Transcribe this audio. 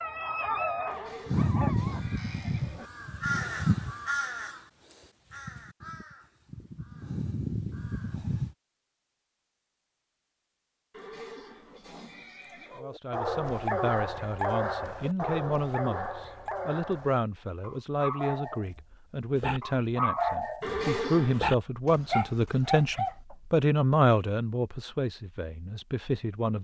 Whilst I was somewhat embarrassed how to answer, in came one of the monks, a little brown fellow as lively as a Greek, and with an Italian accent. He threw himself at once into the contention, but in a milder and more persuasive vein, as befitted one of